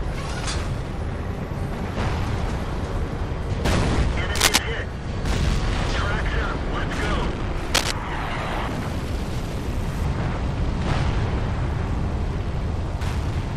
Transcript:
(no speech)